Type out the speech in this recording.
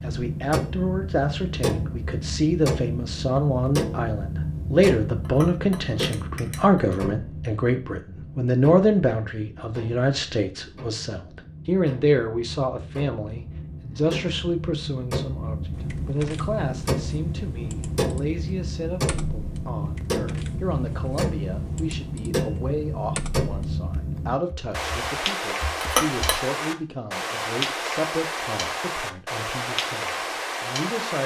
as we afterwards ascertained we could see the famous San Juan Island, later the bone of contention between our government and Great Britain, when the northern boundary of the United States was settled. Here and there we saw a family industriously pursuing some object, but as a class they seemed to me the laziest set of people on earth. Here on the Columbia, we should be away off to one side, out of touch with the people who would shortly become a great separate colony footprint on Puget Sound. On either side